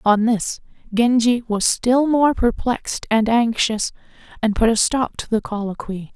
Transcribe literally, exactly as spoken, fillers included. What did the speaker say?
On this, Genji was still more perplexed and anxious, and put a stop to the colloquy.